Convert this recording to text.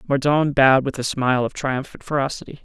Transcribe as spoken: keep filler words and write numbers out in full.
Mordaunt bowed with a smile of triumphant ferocity.